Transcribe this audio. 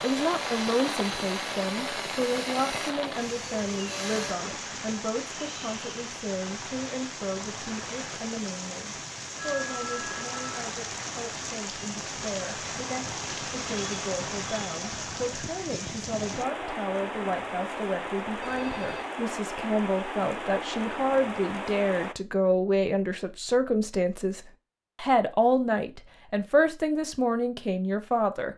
It was not a lonesome place, then, for where the oxen and their families lived on, and boats were constantly sailing to and fro between it and the mainland. Poor Roman men either sank in despair, forgot to say the goals were down. So turning, she saw the dark tower of the lighthouse directly behind her. Mrs. Campbell felt that she hardly dared to go away under such circumstances. Had all night, and first thing this morning came your father.